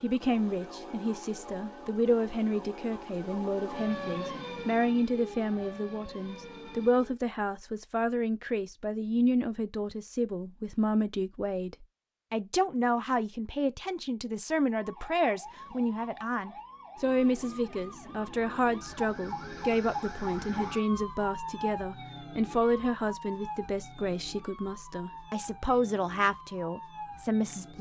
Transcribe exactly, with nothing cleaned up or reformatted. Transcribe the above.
He became rich, and his sister, the widow of Henry de Kirkhaven, Lord of Hemfleet, marrying into the family of the Wottons. The wealth of the house was farther increased by the union of her daughter Sybil with Marmaduke Wade. I don't know how you can pay attention to the sermon or the prayers when you have it on. So Missus Vickers, after a hard struggle, gave up the point and her dreams of Bath together, and followed her husband with the best grace she could muster. I suppose it'll have to, said Missus